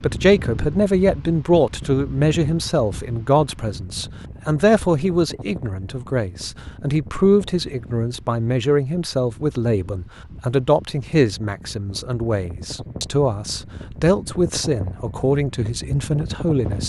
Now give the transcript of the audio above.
But Jacob had never yet been brought to measure himself in God's presence, and therefore he was ignorant of grace, and he proved his ignorance by measuring himself with Laban, and adopting his maxims and ways. To us, dealt with sin according to his infinite holiness,